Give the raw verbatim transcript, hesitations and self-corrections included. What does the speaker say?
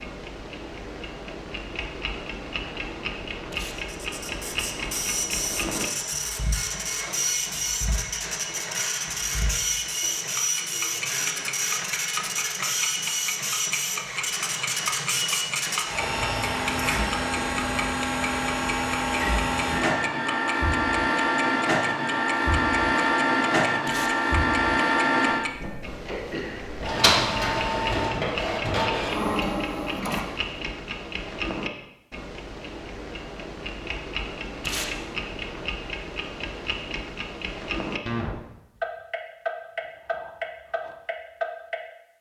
(no speech)